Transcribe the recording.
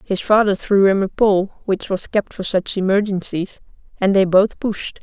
His father threw him a pole, which was kept for such emergencies, and they both pushed.